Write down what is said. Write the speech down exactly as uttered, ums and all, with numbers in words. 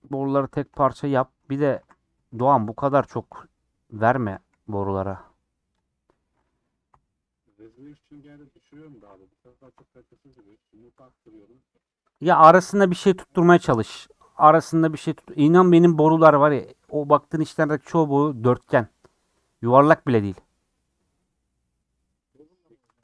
boruları tek parça yap. Bir de Doğan bu kadar çok verme borulara. Rezillik için gene düşürüyorum da abi. Bu sefer çok kalitesiz gibi. Şimdi taktırıyorum. Ya arasında bir şey tutturmaya çalış. Arasında bir şey tut. İnan benim borular var ya. O baktığın işlerdeki çoğu boru dörtgen. Yuvarlak bile değil.